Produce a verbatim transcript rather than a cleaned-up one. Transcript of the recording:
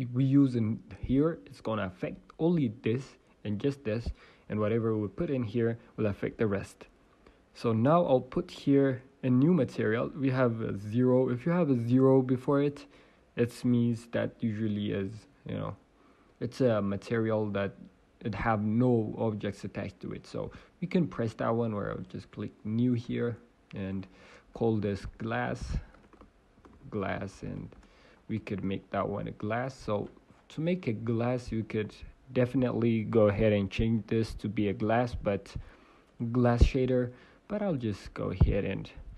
if we use in here, it's going to affect only this and just this, and whatever we put in here will affect the rest. So now I'll put here a new material. We have a zero. If you have a zero before it, it means that usually is, you know, it's a material that it have no objects attached to it. So we can press that one, where I'll just click new here and call this glass glass and we could make that one a glass. So to make a glass, you could definitely go ahead and change this to be a glass, but glass shader, but I'll just go ahead and